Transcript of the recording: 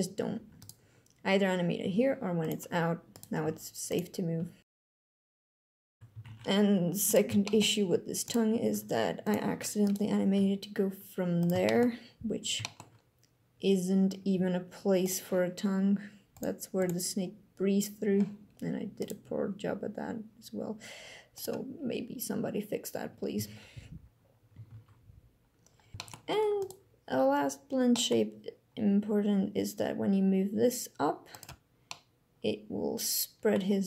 Just don't. Either animate it here or when it's out. Now it's safe to move. And the second issue with this tongue is that I accidentally animated it to go from there, which isn't even a place for a tongue. That's where the snake breathes through, and I did a poor job at that as well. So maybe somebody fix that, please. And a last blend shape important is that when you move this up, it will spread his